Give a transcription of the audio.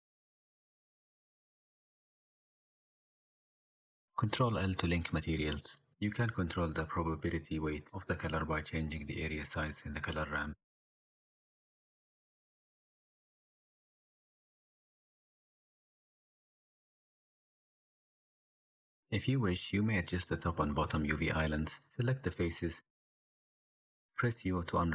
Control L to link materials. You can control the probability weight of the color by changing the area size in the color ramp. If you wish, you may adjust the top and bottom UV islands. Select the faces. Press U to unwrap.